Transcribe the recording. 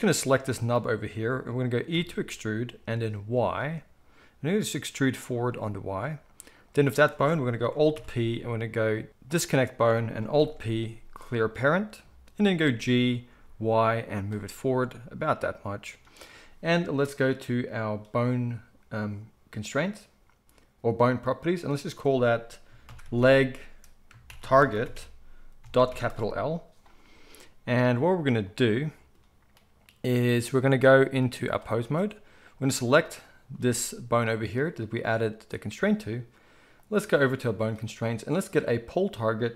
going to select this nub over here, and we're going to go E to extrude, and then Y. And then just extrude forward onto Y. Then with that bone, we're going to go Alt P, and we're going to go disconnect bone, and Alt P, clear parent, and then go G, Y, and move it forward about that much. And let's go to our bone constraint, or bone properties, and let's just call that leg target dot capital L. And what we're going to do is we're going to go into our pose mode. We're going to select this bone over here that we added the constraint to. Let's go over to our bone constraints, and let's get a pole target